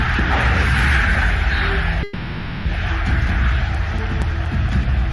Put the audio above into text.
(no speech)